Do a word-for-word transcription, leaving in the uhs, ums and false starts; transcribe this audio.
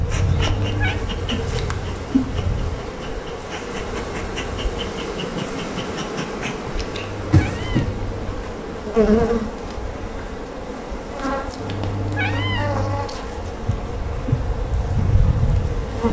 (no speech)